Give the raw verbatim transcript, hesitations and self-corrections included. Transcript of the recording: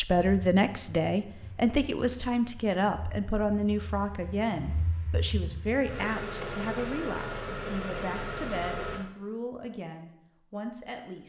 better the next day, and think it was time to get up and put on the new frock again, but she was very apt to have a relapse and go back to bed and gruel again once at least.